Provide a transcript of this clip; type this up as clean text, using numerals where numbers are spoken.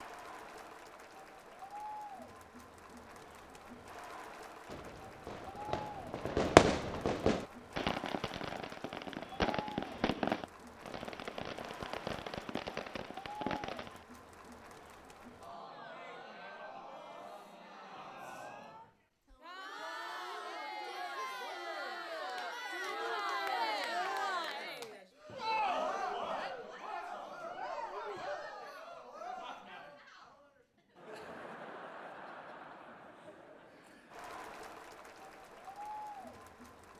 (no speech)